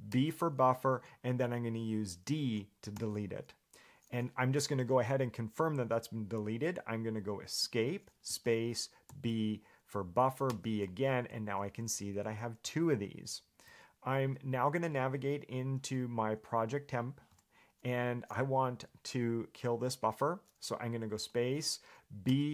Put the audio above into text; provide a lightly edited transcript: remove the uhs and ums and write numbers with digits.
B for buffer, and then I'm going to use D to delete it. And I'm just going to go ahead and confirm that that's been deleted. I'm going to go escape, space, B for buffer, B again, and now I can see that I have 2 of these. I'm now going to navigate into my project temp, and I want to kill this buffer. So I'm going to go space, B